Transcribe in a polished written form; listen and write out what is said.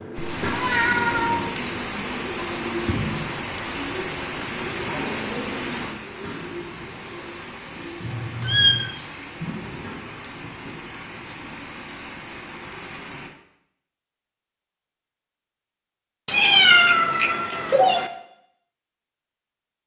(no speech)